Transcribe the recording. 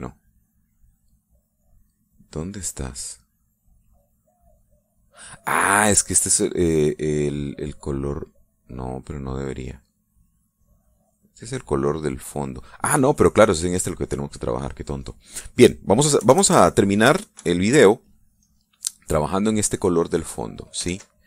No. ¿Dónde estás? Ah, es que este es el color. No, pero no debería. Este es el color del fondo. Ah, no, pero claro, es en este lo que tenemos que trabajar, qué tonto. Bien, vamos a terminar el video trabajando en este color del fondo, ¿sí?